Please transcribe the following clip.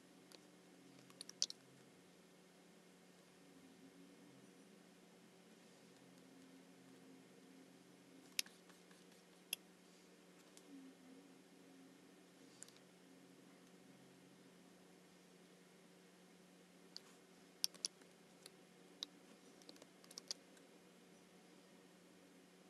(no speech)